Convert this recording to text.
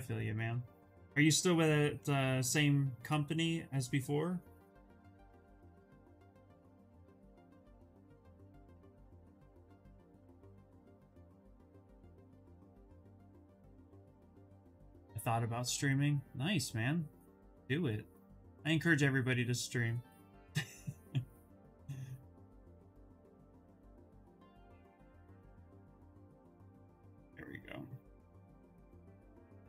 feel you, man. Are you still with the same company as before? I thought about streaming. Nice, man. Do it. I encourage everybody to stream. There we go.